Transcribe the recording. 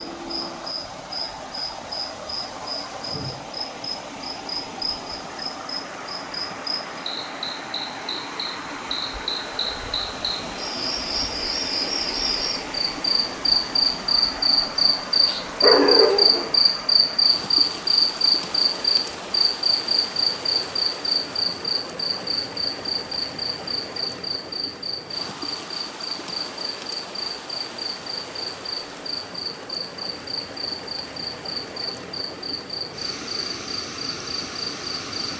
(no speech)